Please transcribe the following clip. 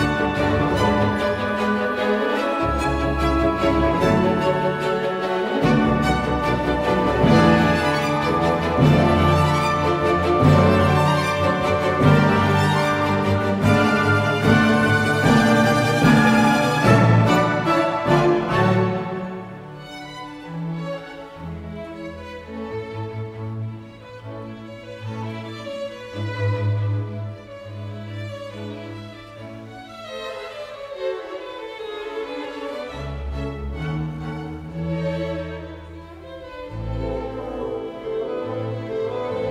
(no speech)